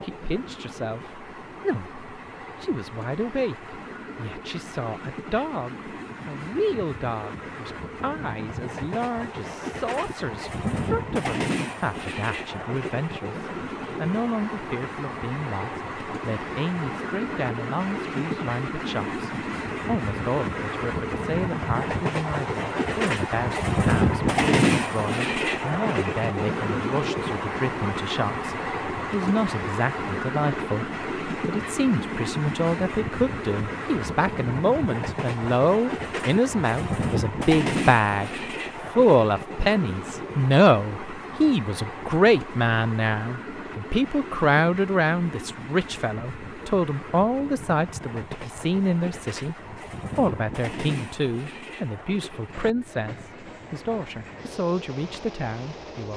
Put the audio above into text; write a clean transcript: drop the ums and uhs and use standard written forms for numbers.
pinched herself. No, she was wide awake, yet she saw a dog, a real dog, with eyes as large as saucers in front of her. After that she grew adventurous, and no longer fearful of being lost, led Amy straight down a long street lined with shops, almost all of which were for the sale of partridges and ivory, going about in cabs with trees running, and now and then making a rush through the drip into shops. It was not exactly delightful, but it seemed pretty much all that they could do. He was back in a moment, and lo, in his mouth was a big bag full of pennies. No, he was a great man now, and people crowded around this rich fellow, told him all the sights that were to be seen in their city, all about their king too, and the beautiful princess, his daughter. The soldier reached the town. He